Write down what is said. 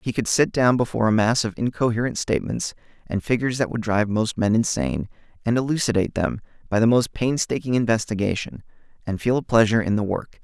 He could sit down before a mass of incoherent statements and figures that would drive most men insane and elucidate them by the most painstaking investigation, and feel a pleasure in the work.